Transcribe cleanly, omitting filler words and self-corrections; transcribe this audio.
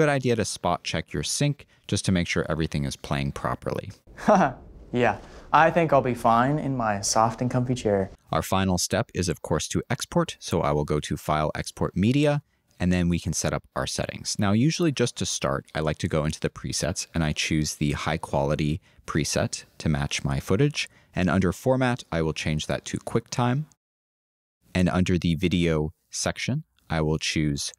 Good idea to spot check your sync just to make sure everything is playing properly. Yeah, I think I'll be fine in my soft and comfy chair. Our final step is of course to export. So I will go to File, Export Media, and then we can set up our settings. Now, usually just to start, I like to go into the presets and I choose the high quality preset to match my footage. And under Format, I will change that to QuickTime. And under the video section, I will choose